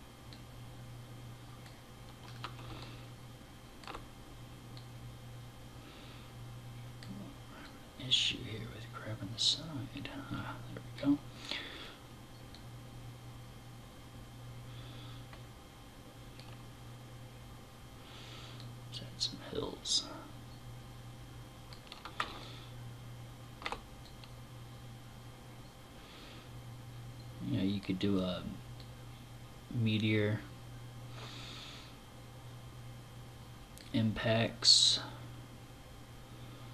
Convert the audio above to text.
Issue here with grabbing the side. There we go. Let's add some hills. You know, you could do a meteor impacts